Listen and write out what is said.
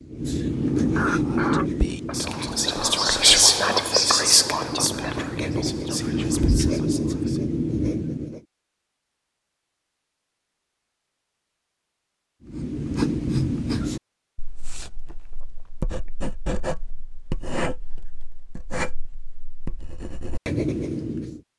(no speech)